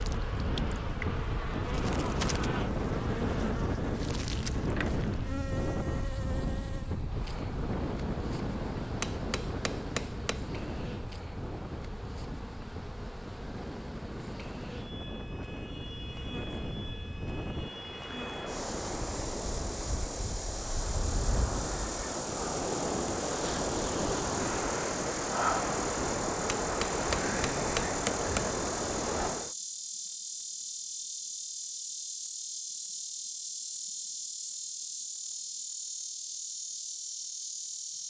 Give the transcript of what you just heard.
(no speech)